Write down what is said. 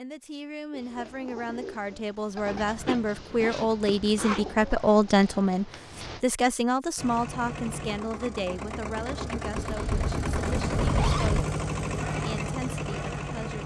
In the tea room and hovering around the card tables were a vast number of queer old ladies and decrepit old gentlemen, discussing all the small talk and scandal of the day with a relish and gusto which sufficiently disclosed the intensity of the pleasure